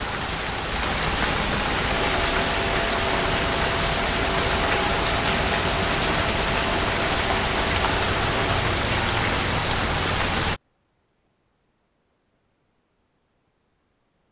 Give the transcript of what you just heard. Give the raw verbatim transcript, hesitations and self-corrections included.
(no speech)